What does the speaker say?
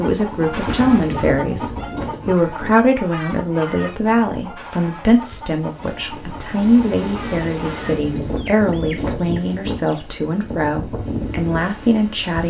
It was a group of gentlemen fairies who were crowded around a lily of the valley, on the bent stem of which a tiny lady fairy was sitting, airily swinging herself to and fro, and laughing and chatting